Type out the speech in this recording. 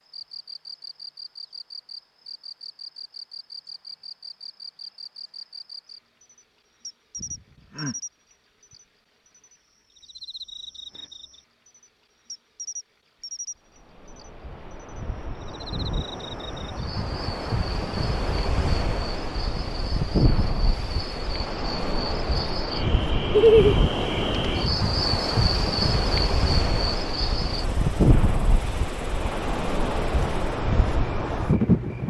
(no speech)